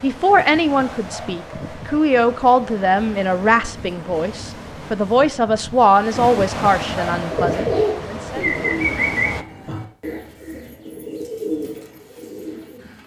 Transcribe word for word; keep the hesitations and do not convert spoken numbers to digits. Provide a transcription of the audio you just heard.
Before anyone could speak, Coo ee oh called to them in a rasping voice, for the voice of a swan is always harsh and unpleasant, and said,